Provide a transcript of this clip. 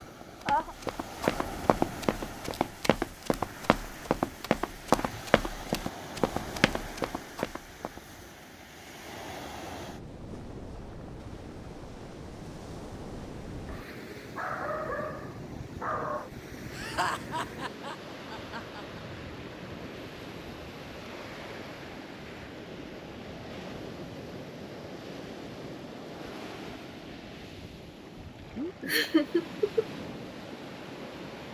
(no speech)